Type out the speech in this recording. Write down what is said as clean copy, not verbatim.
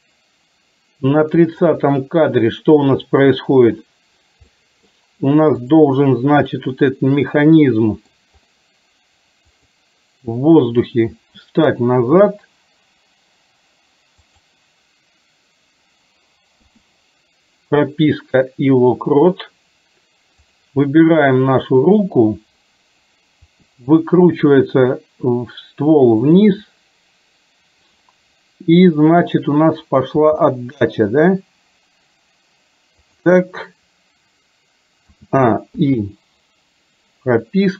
На 30-м кадре что у нас происходит? У нас должен, значит, вот этот механизм в воздухе встать назад. Прописка и локрот. Выбираем нашу руку. Выкручивается в ствол вниз. И значит у нас пошла отдача, да? Так. И прописка.